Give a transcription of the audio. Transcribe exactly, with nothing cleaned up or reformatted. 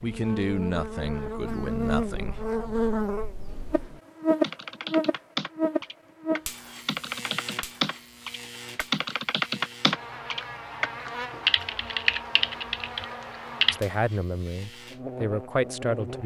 We can do nothing, Goodwin, nothing. They had no memory. They were quite startled to be